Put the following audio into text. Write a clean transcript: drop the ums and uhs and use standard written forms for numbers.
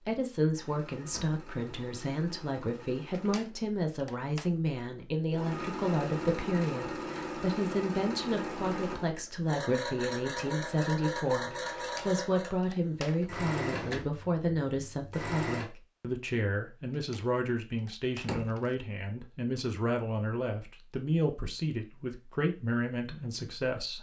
Edison's work in stock printers and telegraphy had marked him as a rising man in the electrical art of the period, but his invention of quadruplex telegraphy in 1874 was what brought him very prominently before the notice of the public. The chair, and Mrs. Rogers being stationed on her right hand, and Mrs. Ravel on her left, the meal proceeded with great merriment and success.